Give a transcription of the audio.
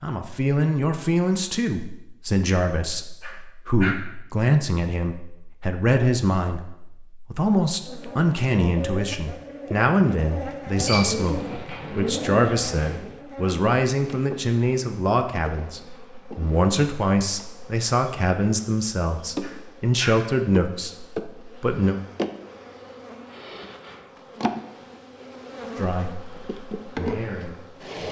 "I'm a-feelin' your feelin's too," said Jarvis, who, glancing at him, had read his mind with almost uncanny intuition. Now and then they saw smoke, which Jarvis said was rising from the chimneys of log cabins, and once or twice they saw cabins themselves in sheltered nooks, but no dry and airy.